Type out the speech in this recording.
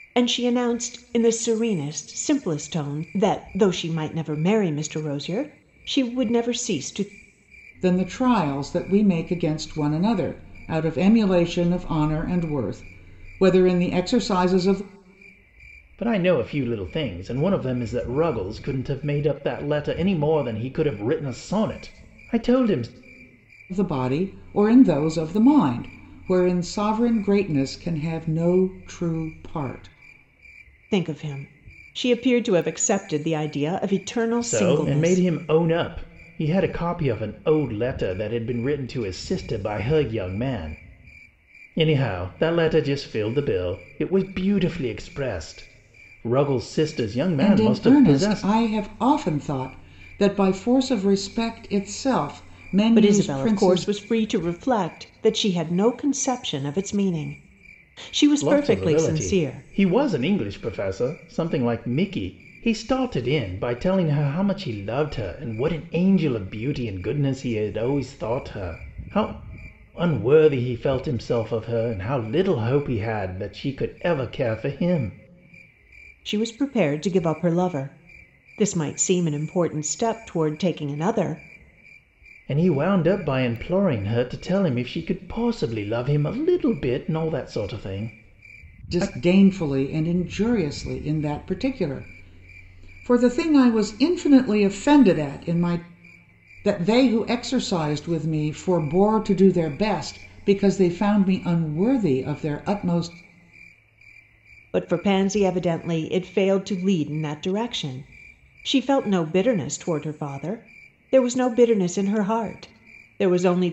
and she announced in the serenest, simplest tone that, though she might never marry Mr. Rozier, she would never cease to than the trials that we make against one another, out of emulation of honor and worth, whether in the exercises of... But I know a few little things, and one of them is that Ruggles couldn't have made up that letter any more than he could have written a sonnet. I told him... the body, or in those of the mind, wherein sovereign greatness can have no true part. Think of him. She appeared to have accepted the idea of eternal singleness. And made him own up. He had a copy of an old letter that had been written to his sister by her young man. Anyhow, that letter just filled the bill. It was beautifully expressed. Ruggles' sister's young man must have possessed... I have often thought that by force of respect itself, men But Isabel, of course, was free to reflect that she had no conception of its meaning. She was perfectly sincere. He was an English professor, something like Mickey. He started in by telling her how much he loved her and what an angel of beauty and goodness he had always thought her. How unworthy he felt himself of her, and how little hope he had that she could ever care for him. She was prepared to give up her lover. This might seem an important step toward taking another. And he wound up by imploring her to tell him if she could possibly love him a little bit and all that sort of thing. Disdainfully and injuriously in that particular. For the thing I was infinitely offended at in my... that they who exercised with me forbore to do their best because they found me unworthy of their utmost... But for Pansy, evidently, it failed to lead in that direction. She felt no bitterness toward her father. There was no bitterness in her heart. There was only